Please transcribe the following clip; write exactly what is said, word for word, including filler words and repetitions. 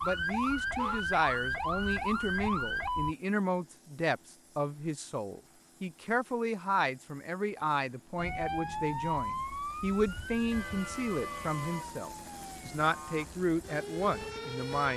But these two desires only intermingle in the innermost depths of his soul. He carefully hides from every eye the point at which they join. He would fain conceal it from himself. It does not take root at once in the mind